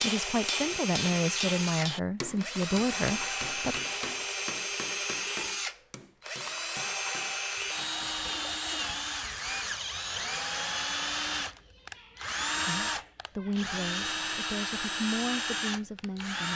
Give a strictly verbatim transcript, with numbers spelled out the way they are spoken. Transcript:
It is quite simple that Marius should admire her, since he adored her, but the wind blows, it bears with it more of the dreams of man than